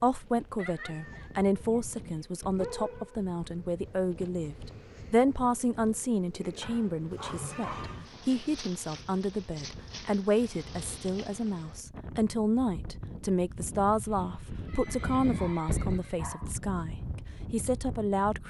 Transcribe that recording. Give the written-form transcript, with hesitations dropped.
Off went Corvetto, and in 4 seconds was on the top of the mountain where the ogre lived. Then, passing unseen into the chamber in which he slept, he hid himself under the bed and waited as still as a mouse until night, to make the stars laugh, puts a carnival mask on the face of the sky. He set up a loud cry